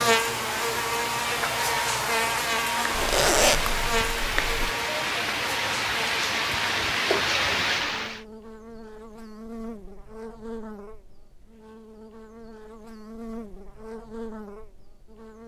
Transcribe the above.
(no speech)